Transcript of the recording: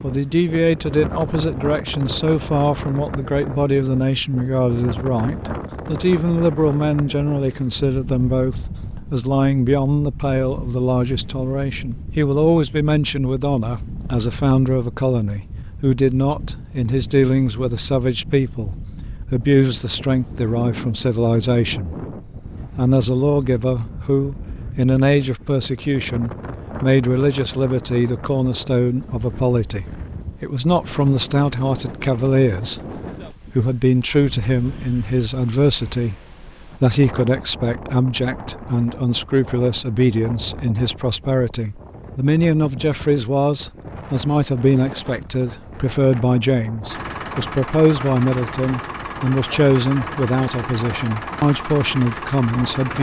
but they deviated in opposite directions so far from what the great body of the nation regarded as right, that even Liberal men generally considered them both as lying beyond the pale of the largest toleration. He will always be mentioned with honour as a founder of a colony, who did not, in his dealings with a savage people, abuse the strength derived from civilization, and as a lawgiver who, in an age of persecution, made religious liberty the cornerstone of a polity. It was not from the stout-hearted Cavaliers, who had been true to him in his adversity, that he could expect abject and unscrupulous obedience in his prosperity. The minion of Jeffreys was, as might have been expected, preferred by James, was proposed by Middleton, and was chosen without opposition. A large portion of the Commons had